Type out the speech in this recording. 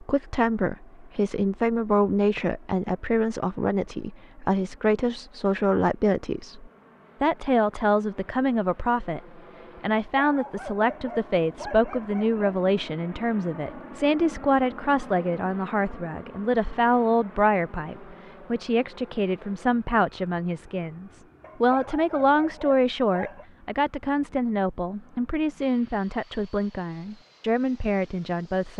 Quick temper, his inflammable nature, and appearance of vanity are his greatest social liabilities. That tale tells of the coming of a prophet, and I found that the select of the faith spoke of the new revelation in terms of it. Sandy squatted cross-legged on the hearth-rug and lit a foul old briar pipe, which he extricated from some pouch among his skins. Well, to make a long story short, I got to Constantinople and pretty soon found touch with Blenkiron, German parentage on both sides.